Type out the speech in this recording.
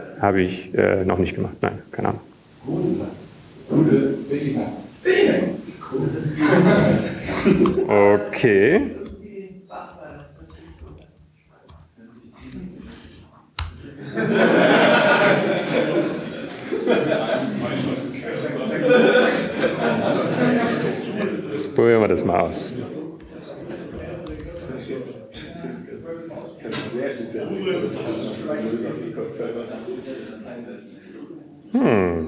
Habe ich noch nicht gemacht, nein, keine Ahnung. Okay. Probieren wir das mal aus.